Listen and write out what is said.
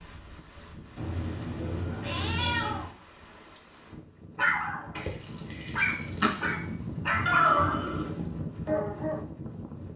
(no speech)